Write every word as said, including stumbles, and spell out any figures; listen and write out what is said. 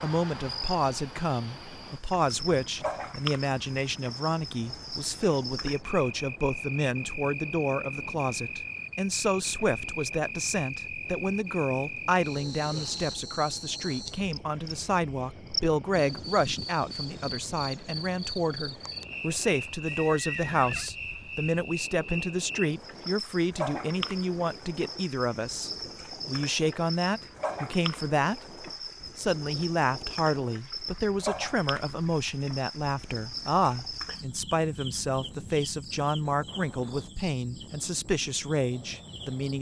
A moment of pause had come, a pause which, in the imagination of Ronneke, was filled with the approach of both the men toward the door of the closet. And so swift was that descent that when the girl, idling down the steps across the street, came onto the sidewalk, Bill Gregg rushed out from the other side and ran toward her. "We're safe to the doors of the house. The minute we step into the street, you're free to do anything you want to get either of us. Will you shake on that? You came for that?" Suddenly he laughed heartily, but there was a tremor of emotion in that laughter. Ah! In spite of himself, the face of John Mark wrinkled with pain and suspicious rage. The meaning